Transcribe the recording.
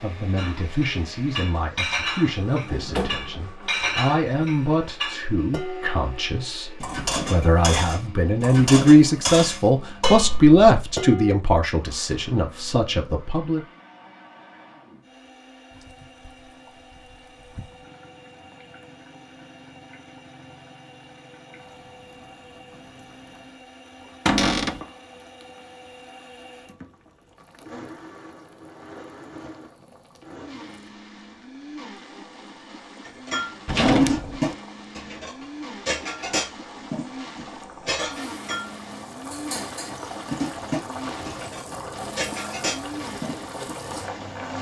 of the many deficiencies in my execution of this intention, I am but too conscious. Whether I have been in any degree successful must be left to the impartial decision of such of the public.